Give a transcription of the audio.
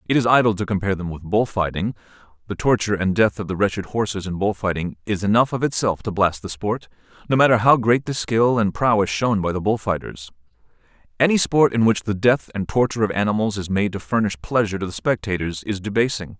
It is idle to compare them with bullfighting. The torture and death of the wretched horses in bullfighting is enough of itself to blast the sport, no matter how great the skill and prowess shown by the bullfighters. Any sport in which the death and torture of animals is made to furnish pleasure to the spectators is debasing.